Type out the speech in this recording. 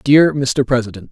Dear Mr. President,